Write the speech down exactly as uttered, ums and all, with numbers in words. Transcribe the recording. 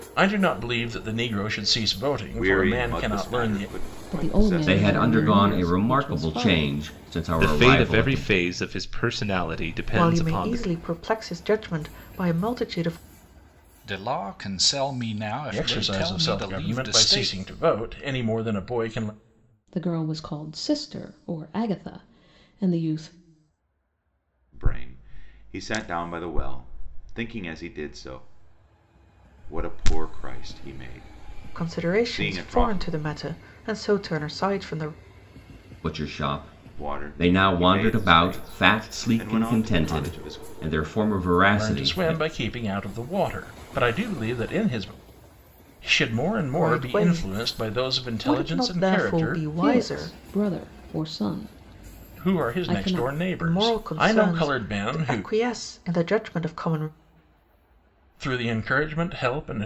I do not believe that the Negro should cease voting, for a man cannot learn the... They had undergone a remarkable change since our arrival. The fate of every phase of his personality depends upon... While you may easily perplex his judgment by a multitude of... The law can sell me now if the exercise of self-government by ceasing to vote, any more than a boy can... The girl was called Sister, or Agatha, and the youth... Brain. He sat down by the well, thinking as he did so, what a poor Christ he made. Considerations foreign to the matter, and so turn aside from the butcher shop. Water. They now wandered about, fat, sleek, and, and contented, and their former veracity... Learned to swim by keeping out of the water, but I do believe that in his... he should more and more be influenced by those of intelligence and character... be wiser, his brother or son, who are his next-door neighbors. I know colored men who acquiesce in the judgment of common... through the encouragement, help, and